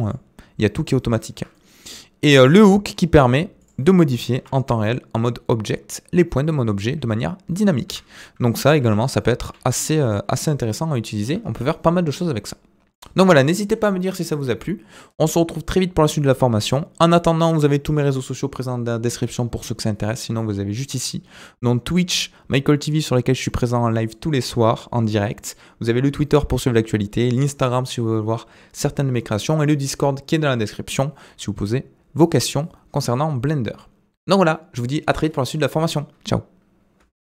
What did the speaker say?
Il y a tout qui est automatique. Et le hook qui permet de modifier en temps réel, en mode object, les points de mon objet de manière dynamique. Donc ça également, ça peut être assez intéressant à utiliser. On peut faire pas mal de choses avec ça. Donc voilà, n'hésitez pas à me dire si ça vous a plu. On se retrouve très vite pour la suite de la formation. En attendant, vous avez tous mes réseaux sociaux présents dans la description pour ceux que ça intéresse. Sinon, vous avez juste ici. Donc Twitch, Michael TV sur lesquels je suis présent en live tous les soirs en direct. Vous avez le Twitter pour suivre l'actualité, l'Instagram si vous voulez voir certaines de mes créations et le Discord qui est dans la description si vous posez vos questions concernant Blender. Donc voilà, je vous dis à très vite pour la suite de la formation. Ciao.